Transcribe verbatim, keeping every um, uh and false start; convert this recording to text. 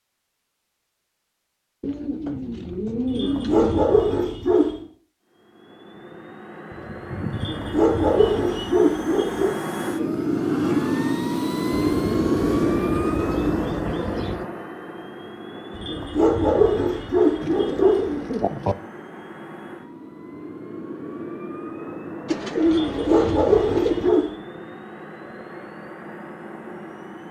(no speech)